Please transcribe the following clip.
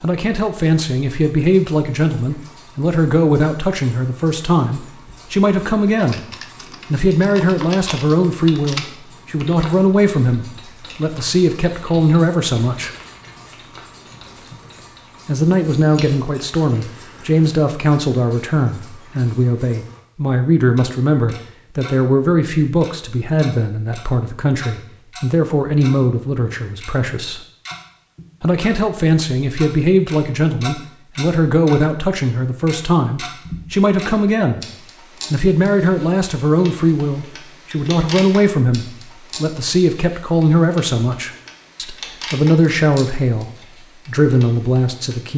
and I can't help fancying if he had behaved like a gentleman and let her go without touching her the first time, she might have come again, and if he had married her at last of her own free will, she would not have run away from him, let the sea have kept calling her ever so much. As the night was now getting quite stormy, James Duff counselled our return, and we obeyed. My reader must remember that there were very few books to be had then in that part of the country, and therefore any mode of literature was precious. And I can't help fancying if he had behaved like a gentleman and let her go without touching her the first time, she might have come again, and if he had married her at last of her own free will, she would not have run away from him, let the sea have kept calling her ever so much. Of another shower of hail, driven on the blasts of a keen